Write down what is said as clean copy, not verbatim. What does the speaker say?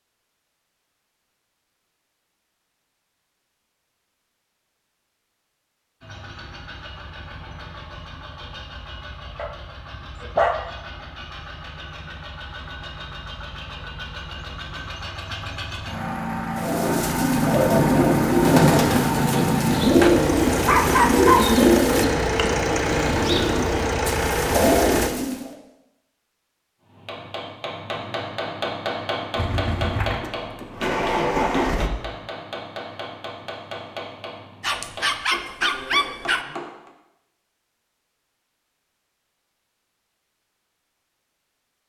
(no speech)